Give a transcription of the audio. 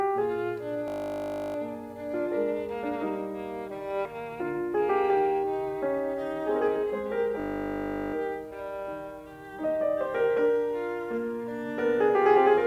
(no speech)